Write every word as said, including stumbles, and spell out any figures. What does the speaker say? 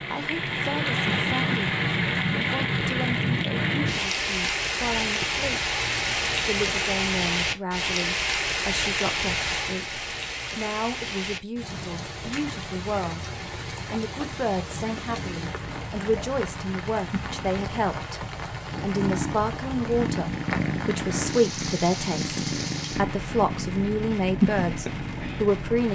I hate jealousy sounding. Avoid doing things I do want to while I'm asleep," the little girl murmured drowsily, as she dropped off to sleep. Now it was a beautiful, beautiful world, and the good birds sang happily and rejoiced in the work which they had helped, and in the sparkling water, which was sweet to their taste, at the flocks of newly made birds who were preening